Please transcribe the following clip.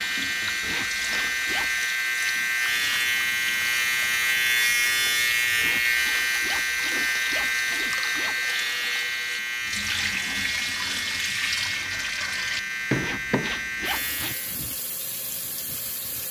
(no speech)